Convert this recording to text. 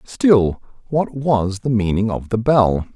Still, what was the meaning of the bell?